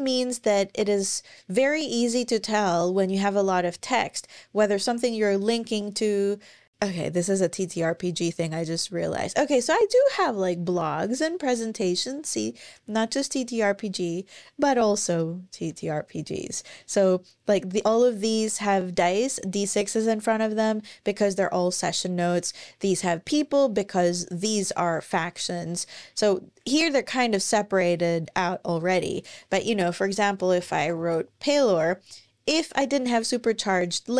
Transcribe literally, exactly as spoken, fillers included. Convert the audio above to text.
means that it is very easy to tell when you have a lot of text, whether something you're linking to. Okay, this is a T T R P G thing I just realized. Okay, so I do have like blogs and presentations, see, not just T T R P G, but also T T R P Gs. So like the, all of these have dice, D sixes in front of them because they're all session notes. These have people because these are factions. So here they're kind of separated out already. But, you know, for example, if I wrote Pelor, if I didn't have supercharged